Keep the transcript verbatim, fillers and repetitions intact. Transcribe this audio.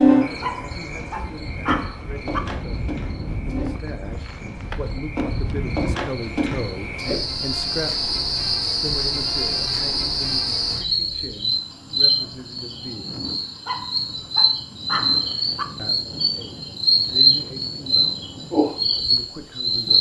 What looked like a bit of discolored toe and scrapped similar material, hanging beneath his creepy chin, representing a beard. Then he ate two mouths in a quick, hungry way.